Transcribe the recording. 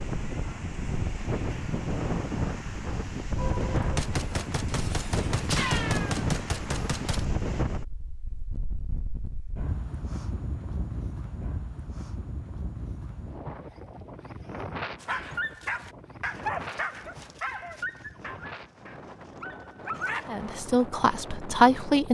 Still clasped tightly